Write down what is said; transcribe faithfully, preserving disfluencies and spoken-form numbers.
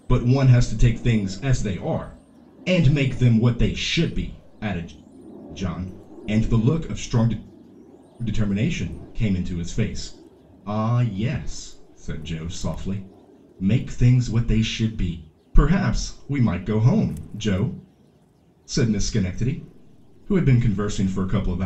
but one has to take things as they are and make them what they should be, added John, and the look of strong de determination came into his face. Ah, yes, said Joe softly. Make things what they should be. Perhaps we might go home, Joe, said Miss Schenectady, who had been conversing for a couple of